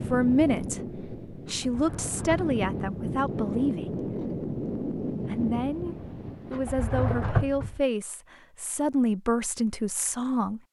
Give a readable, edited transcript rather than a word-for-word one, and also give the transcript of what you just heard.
For a minute, she looked steadily at them without believing. And then it was as though her pale face suddenly burst into song.